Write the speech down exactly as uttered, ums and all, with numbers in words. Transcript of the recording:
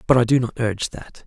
But I do not urge that.